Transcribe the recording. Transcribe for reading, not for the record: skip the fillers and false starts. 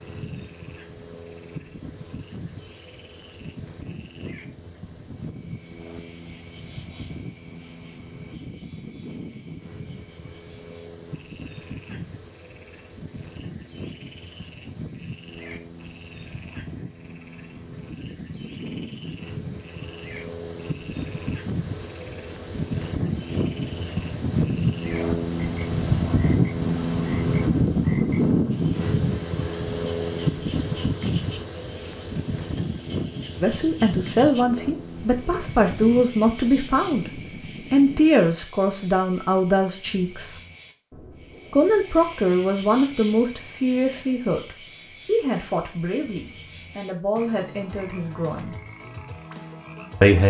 Vessel and to sell once he, but Passepartout was not to be found, and tears coursed down Aouda's cheeks. Conan Proctor was one of the most seriously hurt. He had fought bravely, and a ball had entered his groin.